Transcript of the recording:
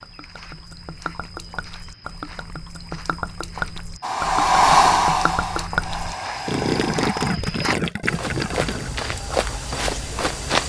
(no speech)